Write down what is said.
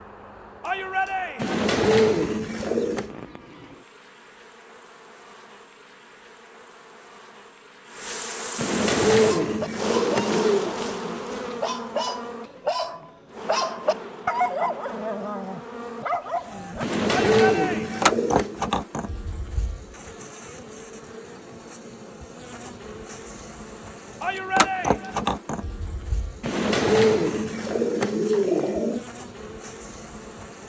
Are you ready? Are you ready?